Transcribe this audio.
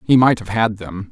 He might have had them.